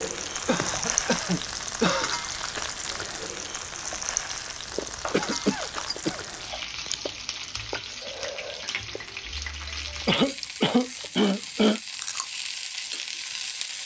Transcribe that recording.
(no speech)